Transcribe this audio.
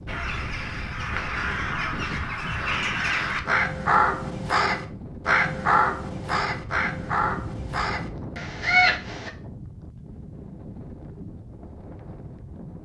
(no speech)